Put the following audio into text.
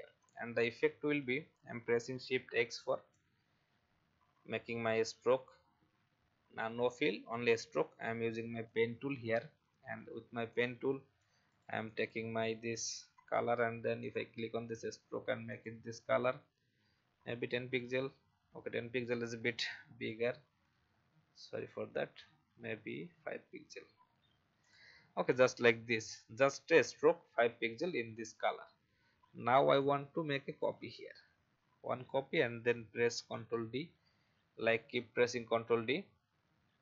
and the effect will be I'm pressing Shift X for making my stroke. Now no fill, only a stroke. I am using my pen tool here, and with my pen tool I am taking my this color, and then if I click on this stroke and make it this color, maybe 10 pixel. Okay, 10 pixel is a bit bigger, sorry for that, maybe 5 pixel. Okay, just like this, just a stroke 5 pixel in this color. Now I want to make a copy here, one copy, and then press Ctrl D. Like keep pressing Ctrl D,